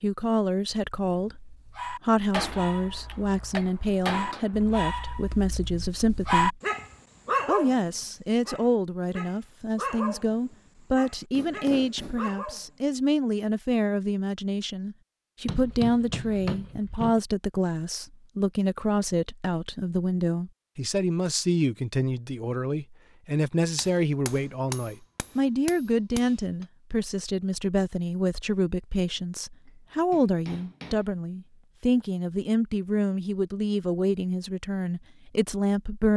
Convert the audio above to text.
Few callers had called. Hothouse flowers, waxen and pale, had been left with messages of sympathy. Oh yes, it's old right enough, as things go, but even age, perhaps, is mainly an affair of the imagination. She put down the tray and paused at the glass, looking across it out of the window. He said he must see you, continued the orderly, and if necessary he would wait all night. My dear good Danton, persisted Mr. Bethany with cherubic patience. How old are you? Stubbornly, thinking of the empty room he would leave awaiting his return, its lamp burning.